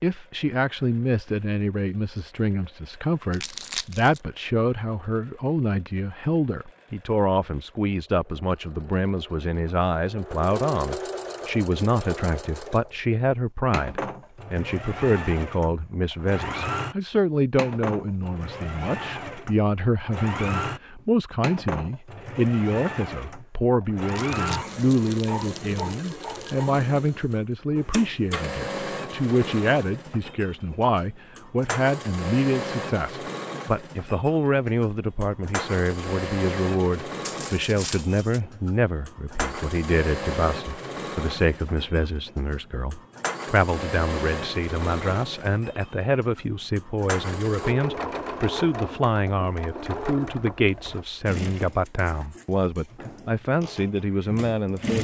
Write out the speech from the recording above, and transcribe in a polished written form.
If she actually missed, at any rate, Mrs. Stringham's discomfort, that but showed how her own idea held her. He tore off and squeezed up as much of the brim as was in his eyes and plowed on. She was not attractive, but she had her pride, and she preferred being called Miss Vezzis. I certainly don't know enormously much, beyond her having been most kind to me in New York as a poor, bewildered, and newly landed alien, and my having tremendously appreciated it. To which he added, he scarce knew why, what had an immediate success. But if the whole revenue of the department he served were to be his reward, Michel could never repeat what he did at Tibasa for the sake of Miss Vezzis, the nurse girl. Traveled down the Red Sea to Madras, and at the head of a few sepoys and Europeans, pursued the flying army of Tipu to the gates of Seringapatam. Was, but I fancied that he was a man in the first